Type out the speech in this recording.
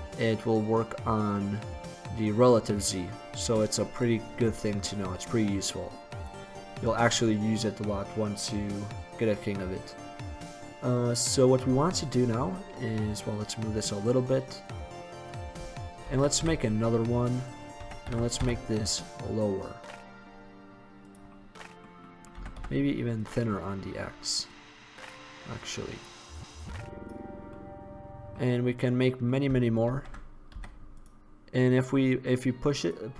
it will work on the relative z. So it's a pretty good thing to know. It's pretty useful. You'll actually use it a lot once you get a king of it. So what we want to do now is, well, let's move this a little bit. And let's make another one. And let's make this lower. Maybe even thinner on the X, actually. And we can make many more. And if you push